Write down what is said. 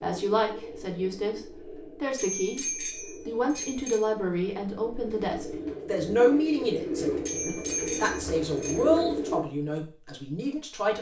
"As you like," said Eustace. "There's the key." They went into the library and opened the desk. "There's no meaning in it," said the king. "That saves a world of trouble, you know, as we needn't try to